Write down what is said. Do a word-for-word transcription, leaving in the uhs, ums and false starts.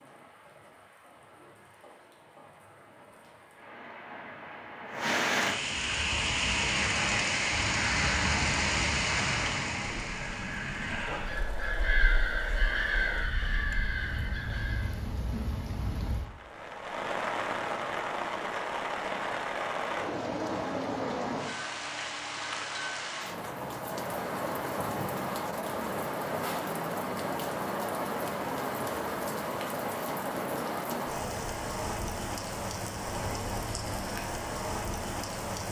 (no speech)